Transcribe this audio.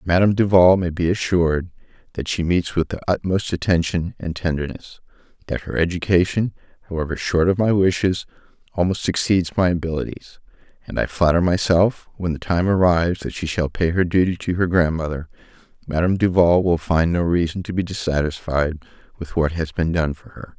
Madame Duval may be assured that she meets with the utmost attention and tenderness, that her education, however short of my wishes, almost exceeds my abilities, and I flatter myself, when the time arrives that she shall pay her duty to her grandmother, Madame Duval will find no reason to be dissatisfied with what has been done for her.